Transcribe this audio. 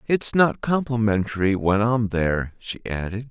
"It's not complimentary when I'm there," she added.